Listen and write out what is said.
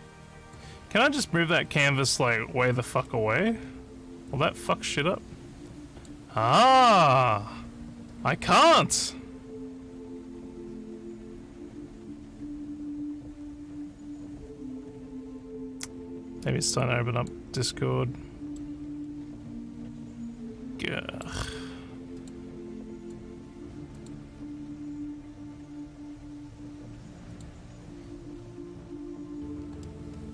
Can I just move that canvas, like, way the fuck away? Will that fuck shit up? Ah! I can't! Maybe it's time to open up Discord. Ugh.